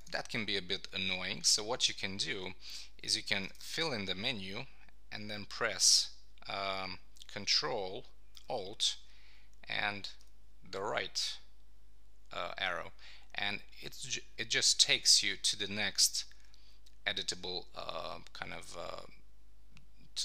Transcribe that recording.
That can be a bit annoying, so what you can do is you can fill in the menu and then press Control Alt and the right arrow, and it just takes you to the next editable